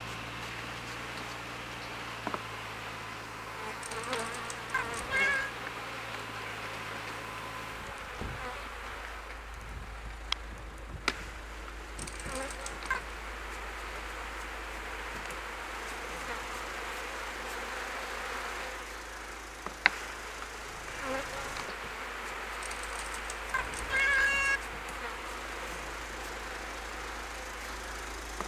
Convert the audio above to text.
(no speech)